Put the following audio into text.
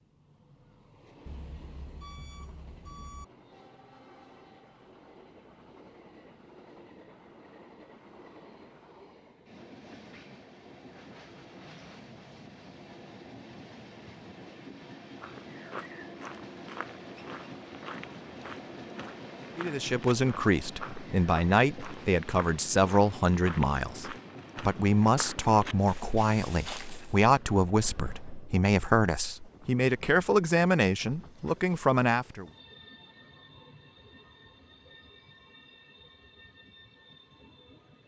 The speed of the ship was increased, and by night they had covered several hundred miles. "But we must talk more quietly. We ought to have whispered. He may have heard us." He made a careful examination, looking from an after.